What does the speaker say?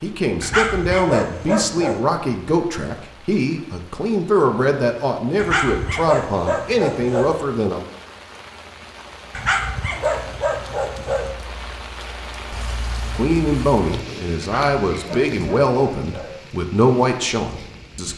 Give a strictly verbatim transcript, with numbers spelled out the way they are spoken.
He came stepping down that beastly rocky goat track. He, a clean thoroughbred that ought never to have trod upon anything rougher than a... clean and bony, and his eye was big and well opened, with no white showing.